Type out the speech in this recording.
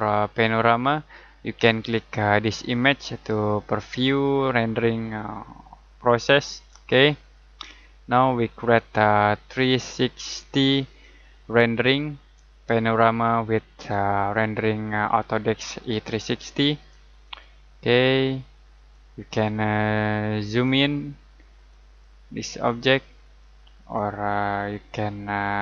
panorama, you can click this image to preview rendering process. Okay, now we create a 360 rendering panorama with rendering Autodesk E360. Okay, you can zoom in this object, or you can